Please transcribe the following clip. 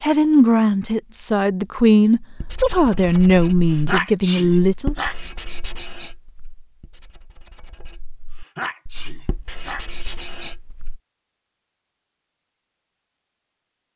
"Heaven grant it," sighed the Queen. "But are there no means of giving a little?"